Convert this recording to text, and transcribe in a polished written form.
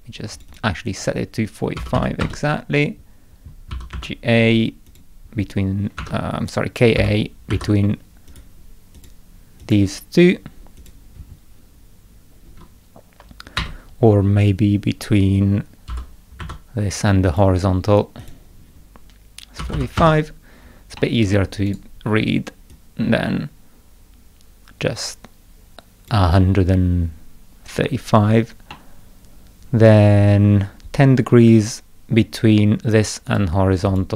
We just actually set it to 45 exactly. GA between, KA between these two. Or maybe between this and the horizontal. It's 45. It's a bit easier to read than just 135. Then 10 degrees between this and horizontal.